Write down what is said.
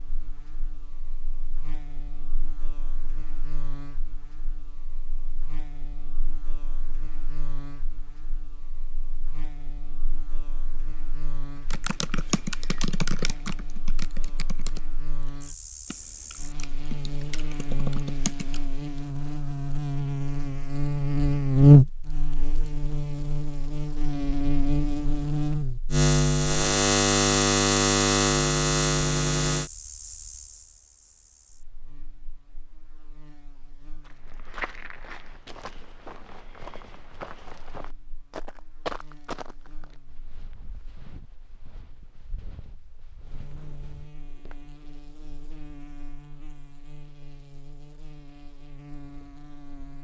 (no speech)